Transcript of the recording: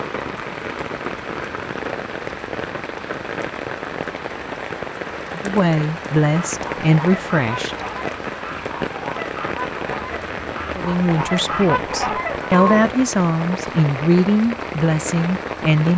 Away, blessed and refreshed. In winter sports, held out his arms in greeting, blessing, and